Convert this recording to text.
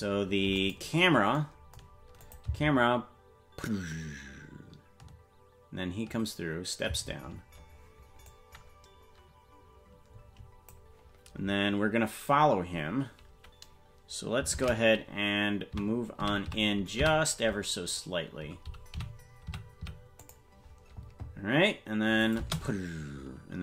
So the camera, and then he comes through, steps down. And then we're going to follow him. So let's go ahead and move on in just ever so slightly. All right, and then